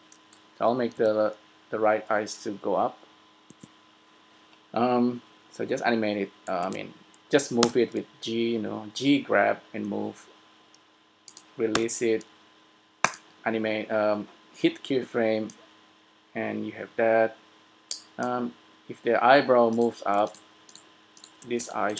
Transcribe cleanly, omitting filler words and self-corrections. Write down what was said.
I'll make the right eyes to go up. So just animate it. Just move it with G. G, grab and move. Release it. Animate. Hit keyframe, and you have that. If the eyebrow moves up, this eye